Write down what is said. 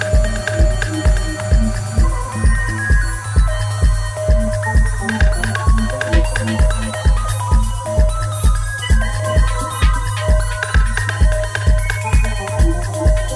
(no speech)